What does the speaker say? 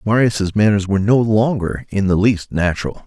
Marius's manners were no longer in the least natural.